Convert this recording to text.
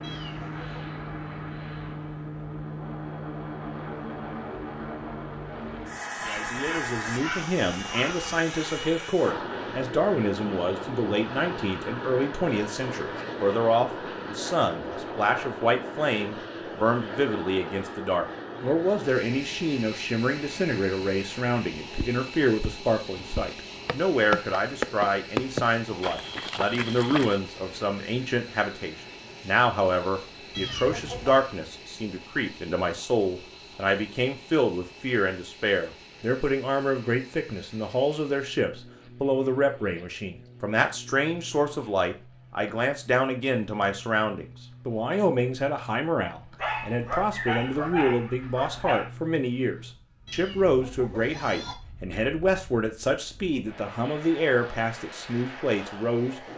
The idea was as new to him and the scientists of his court as Darwinism was to the late 19th and early 20th centuries. Further off, the sun, a splash of white flame, burned vividly against the dark. Nor was there any sheen of shimmering disintegrator rays surrounding it to interfere with the sparkling sight. Nowhere could I descry any signs of life, not even the ruins of some ancient habitation. Now, however, the atrocious darkness seemed to creep into my soul, and I became filled with fear and despair. They were putting armor of great thickness in the hulls of their ships below the rep ray machine. From that strange source of light, I glanced down again to my surroundings. The Wyomings had a high morale and had prospered under the rule of Big Boss Hart for many years. The ship rose to a great height and headed westward at such speed that the hum of the air past its smooth plates rose